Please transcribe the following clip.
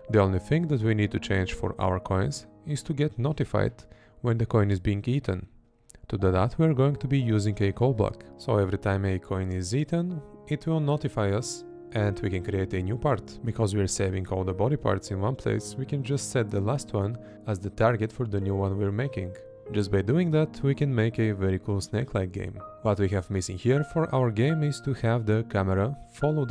The only thing that we need to change for our coins is to get notified when the coin is being eaten. To do that, we are going to be using a call block. So every time a coin is eaten, it will notify us and we can create a new part. Because we are saving all the body parts in one place, we can just set the last one as the target for the new one we're making. Just by doing that, we can make a very cool snake-like game. What we have missing here for our game is to have the camera follow